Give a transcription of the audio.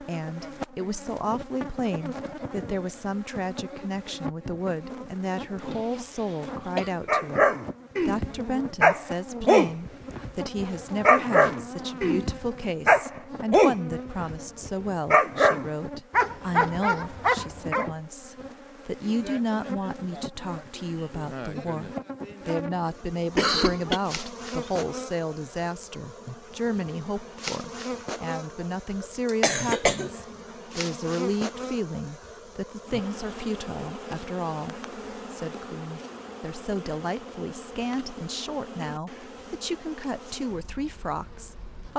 and it was so awfully plain that there was some tragic connection with the wood, and that her whole soul cried out to it. Dr. Benton says plain that he has never had such a beautiful case, and one that promised so well, she wrote. I know, she said once, that you do not want me to talk to you about the war. They have not been able to bring about the wholesale disaster Germany hoped for, and when nothing serious happens, there is a relieved feeling that the things are futile after all, said Kuhn. They're so delightfully scant and short now that you can cut 2 or 3 frocks